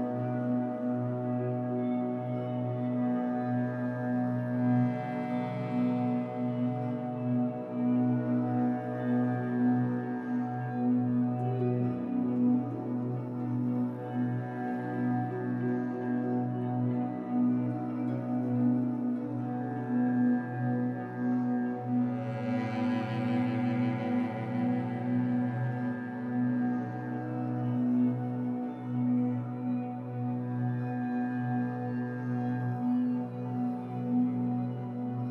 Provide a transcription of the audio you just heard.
(no speech)